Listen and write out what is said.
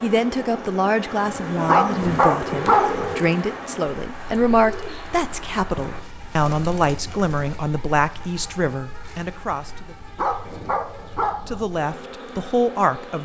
He then took up the large glass of wine that he had brought him, drained it slowly, and remarked, "That's capital," down on the lights glimmering on the black East River, and across to the left the whole arc of